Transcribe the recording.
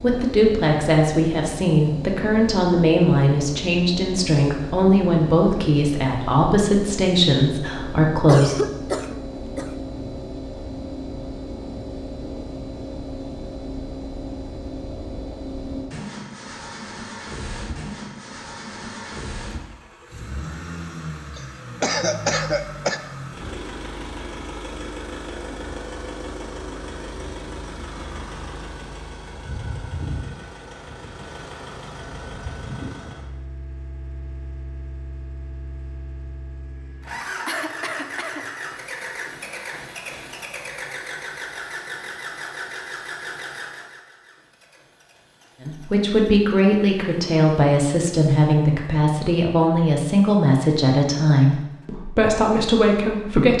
With the duplex, as we have seen, the current on the main line is changed in strength only when both keys at opposite stations are closed. Which would be greatly curtailed by a system having the capacity of only a single message at a time. Burst out, Mr. Wakem. Forget